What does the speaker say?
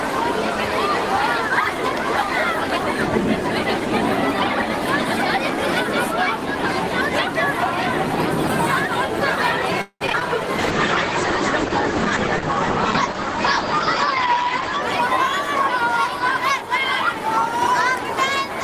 (no speech)